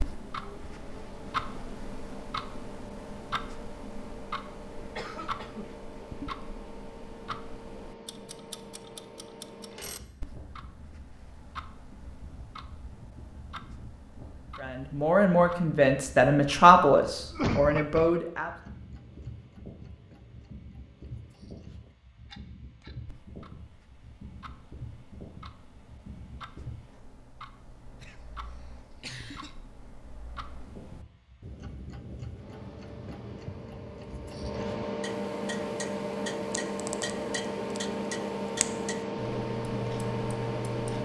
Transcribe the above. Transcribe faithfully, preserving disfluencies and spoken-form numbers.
More and more convinced that a metropolis or an abode ab-